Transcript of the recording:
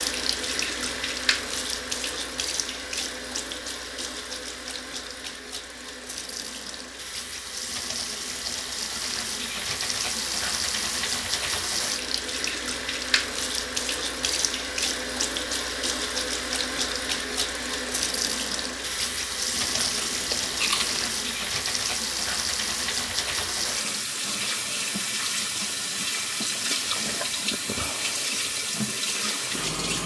(no speech)